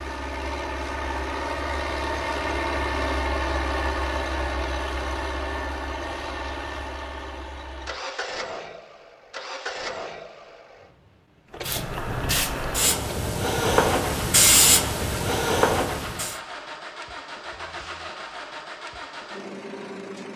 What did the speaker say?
(no speech)